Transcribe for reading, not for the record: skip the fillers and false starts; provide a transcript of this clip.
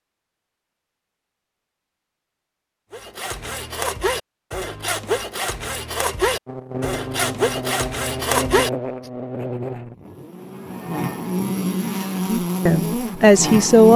As he so